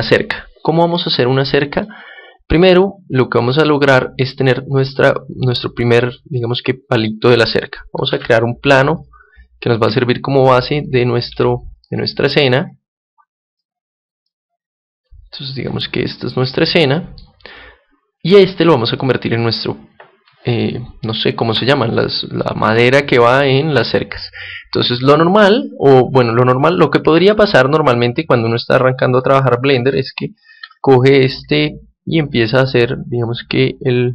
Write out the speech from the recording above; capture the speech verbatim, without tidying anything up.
cerca. ¿Cómo vamos a hacer una cerca? Primero, lo que vamos a lograr es tener nuestra, nuestro primer, digamos que, palito de la cerca. Vamos a crear un plano que nos va a servir como base de, nuestro, de nuestra escena. Entonces digamos que esta es nuestra escena. Y este lo vamos a convertir en nuestro, eh, no sé cómo se llaman, las, la madera que va en las cercas. Entonces lo normal, o bueno, lo normal, lo que podría pasar normalmente cuando uno está arrancando a trabajar Blender es que coge este y empieza a hacer, digamos que el,